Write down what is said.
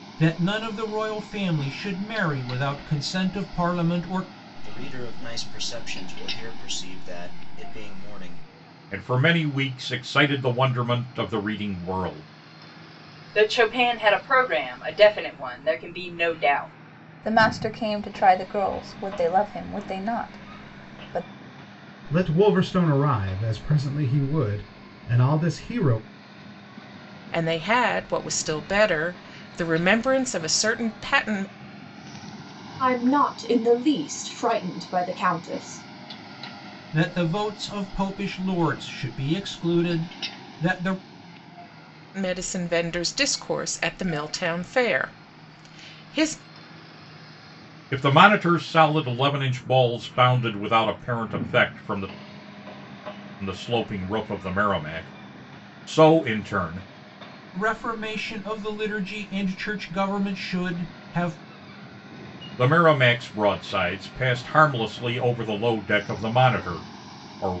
That none of the royal family should marry without consent of Parliament or... The reader of nice perceptions will here perceive that, it being morning, and for many weeks excited the wonderment of the reading world. That Chopin had a program, a definite one, there can be no doubt. The master came to try the girls. Would they love him? Would they not? But let Wolverstone arrive, as presently he would, and all this hero... And they had, what was still better, the remembrance of a certain patent... I'm not in the least frightened by the Countess. That the votes of popish lords should be excluded, that the medicine vendor's discourse at the Milltown Fair. If the Monitor's solid 11-inch balls bounded without apparent effect from the sloping roof of the Merrimack, so, in turn, reformation of the liturgy and church government should have... The Merrimack's broadsides passed harmlessly over the low deck of the Monitor, or